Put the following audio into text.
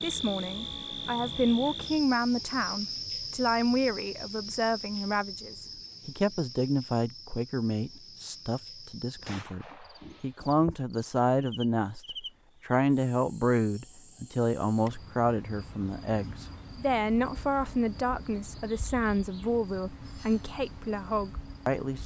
This morning I have been walking round the town till I am weary of observing the ravages." He kept his dignified Quaker mate stuffed to discomfort. He clung to the side of the nest, trying to help brood, until he almost crowded her from the eggs. "There, not far off in the darkness, are the sands of Warville and Cape la Hogue," brightly